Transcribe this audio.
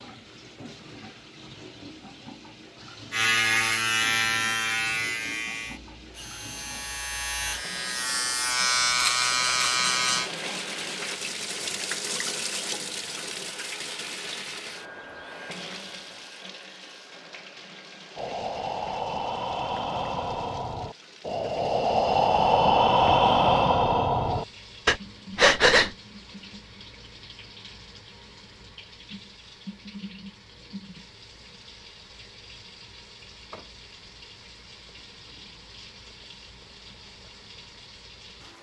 (no speech)